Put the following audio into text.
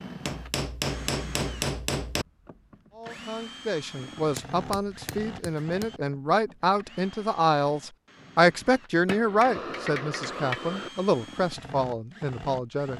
The whole congregation was up on its feet in a minute and right out into the aisles. "I expect you're near right," said Mrs. Kaplan, a little crestfallen and apologetic.